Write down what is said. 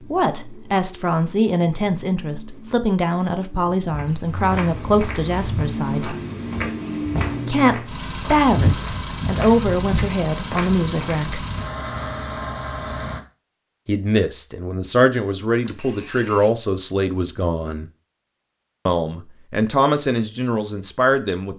What? Asked Phronsie in intense interest, slipping down out of Polly's arms and crowding up close to Jasper's side. Can't bear it. And over went her head on the music rack. He'd missed, and when the sergeant was ready to pull the trigger also, Slade was gone. And Thomas and his generals inspired them with